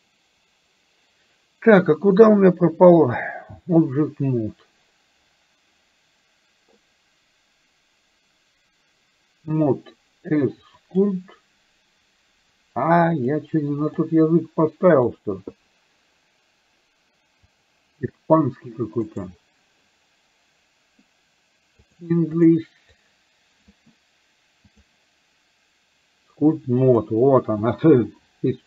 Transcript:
Так, а куда у меня пропал Object Mode? Мод S Sculpt. А, я что, не на тот язык поставил, что ли? Испанский какой-то. English. Sculpt Mode. Вот он. Это